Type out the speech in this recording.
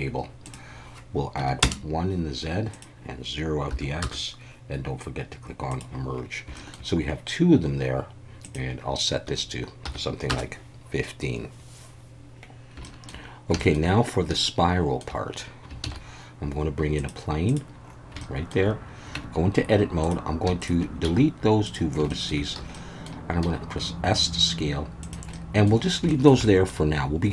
table. We'll add 1 in the Z and 0 out the X, and don't forget to click on merge. So we have 2 of them there, and I'll set this to something like 15. Okay, now for the spiral part. I'm going to bring in a plane right there. Go into edit mode. I'm going to delete those 2 vertices, and I'm going to press S to scale, and we'll just leave those there for now. We'll be